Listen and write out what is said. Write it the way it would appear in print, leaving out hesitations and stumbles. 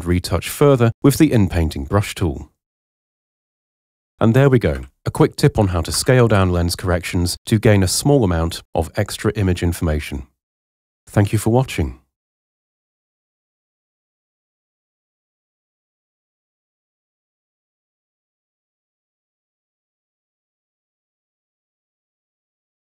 retouch further with the inpainting brush tool. And there we go, a quick tip on how to scale down lens corrections to gain a small amount of extra image information. Thank you for watching.